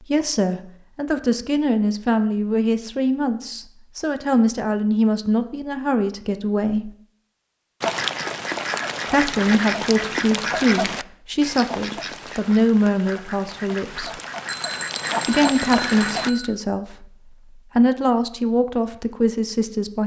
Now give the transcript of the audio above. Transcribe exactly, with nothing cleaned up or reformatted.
"Yes, sir; and Doctor Skinner and his family were here three months, so I tell Mister Allen he must not be in a hurry to get away." Catherine had fortitude too; she suffered, but no murmur passed her lips. Again Catherine excused herself, and at last he walked off to quiz his sisters by